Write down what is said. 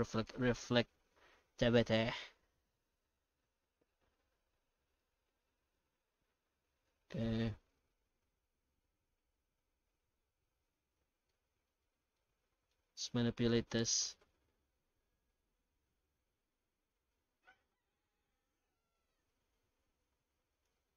reflectivity. Okay. Let's manipulate this.